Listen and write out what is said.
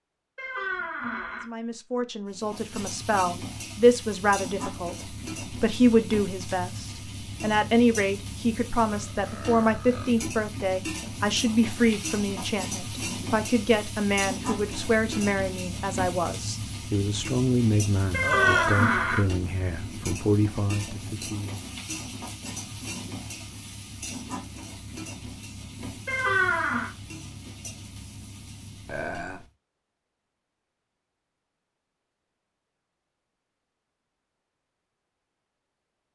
As my misfortune resulted from a spell, this was rather difficult, but he would do his best, and at any rate he could promise that before my 15th birthday I should be freed from the enchantment, if I could get a man who would swear to marry me as I was. He was a strongly made man with dark, curling hair from 45 to 50 years.